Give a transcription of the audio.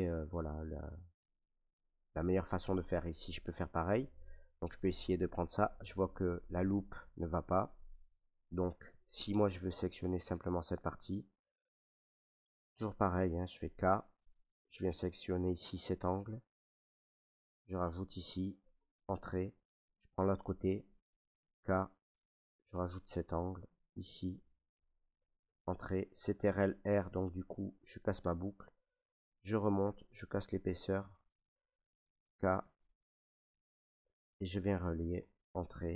voilà, la meilleure façon de faire ici. Je peux faire pareil. Donc je peux essayer de prendre ça. Je vois que la loupe ne va pas. Donc si moi je veux sélectionner simplement cette partie, toujours pareil, hein, je fais K. Je viens sélectionner ici cet angle. Je rajoute ici, entrée. Je prends l'autre côté, K. Je rajoute cet angle, ici. Entrée, CTRL R, donc du coup, je casse ma boucle. Je remonte, je casse l'épaisseur, K. Et je viens relier, entrée.